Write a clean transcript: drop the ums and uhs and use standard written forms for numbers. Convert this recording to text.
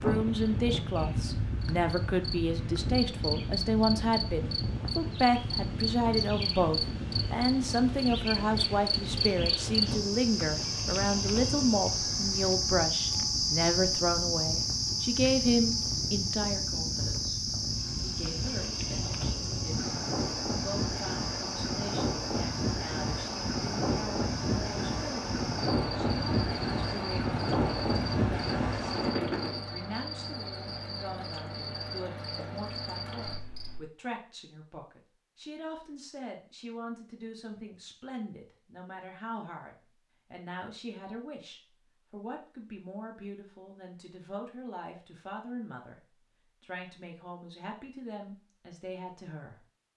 brooms and dishcloths never could be as distasteful as they once had been, for Beth had presided over both, and something of her housewifely spirit seemed to linger around the little mop and the old brush, never thrown away. She gave him entire confidence. He gave her both found consolation now that she had been renounced the world and gone about in a good and mortified way, with tracts in her pocket. She had often said she wanted to do something splendid, no matter how hard, and now she had her wish. For what could be more beautiful than to devote her life to father and mother, trying to make home as happy to them as they had to her?